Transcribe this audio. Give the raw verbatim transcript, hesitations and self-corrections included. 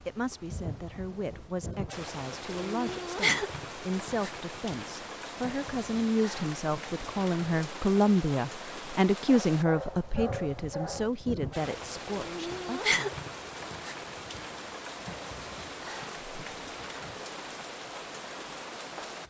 It must be said that her wit was exercised to a large extent in self-defence, for her cousin amused himself with calling her Columbia, and accusing her of a patriotism so heated that it scorched Usher.